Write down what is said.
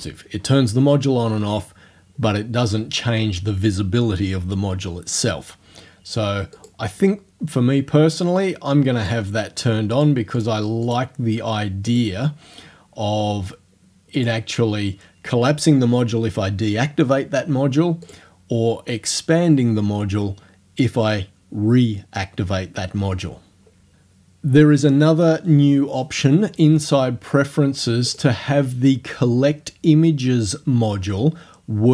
It turns the module on and off, but it doesn't change the visibility of the module itself. So I think for me personally, I'm going to have that turned on because I like the idea of it actually collapsing the module if I deactivate that module, or expanding the module if I reactivate that module. There is another new option inside Preferences to have the Collect Images module work